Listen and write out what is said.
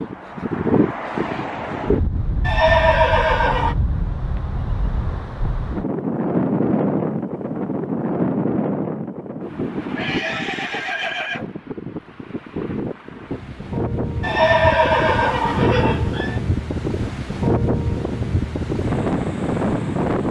(no speech)